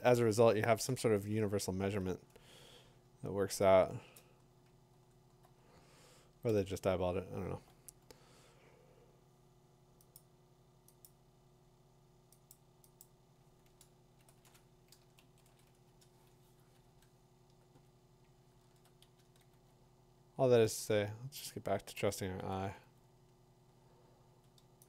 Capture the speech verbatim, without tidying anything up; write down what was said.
as a result, you have some sort of universal measurement that works out. Or they just eyeballed it, I don't know. All that is to say, let's just get back to trusting our eye.